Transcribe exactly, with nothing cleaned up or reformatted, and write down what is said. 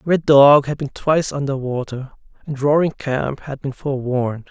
Red Dog had been twice underwater, and Roaring Camp had been forewarned.